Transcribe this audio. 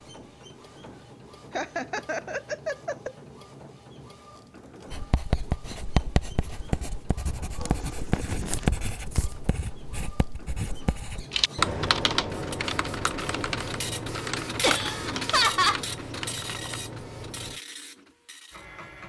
(no speech)